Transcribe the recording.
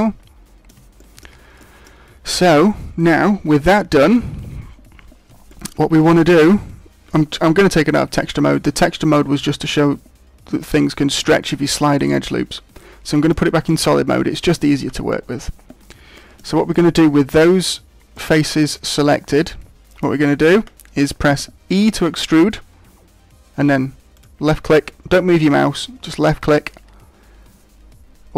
So now with that done, what we want to do, I'm going to take it out of texture mode. The texture mode was just to show that things can stretch if you're sliding edge loops. So I'm going to put it back in solid mode. It's just easier to work with. So what we're going to do with those faces selected, what we're going to do is press E to extrude, and then left click. Don't move your mouse, just left click,